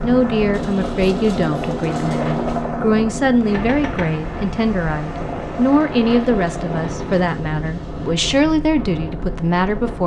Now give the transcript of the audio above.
"No, dear, I'm afraid you don't," agreed the man, growing suddenly very grave and tender-eyed. "Nor any of the rest of us, for that matter. It was surely their duty to put the matter before